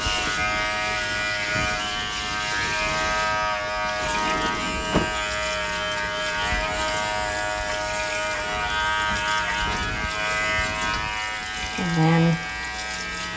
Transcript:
And then